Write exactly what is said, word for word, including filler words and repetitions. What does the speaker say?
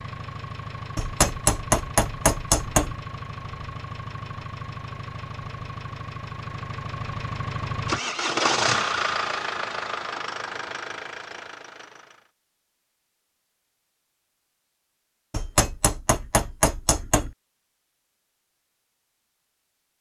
(no speech)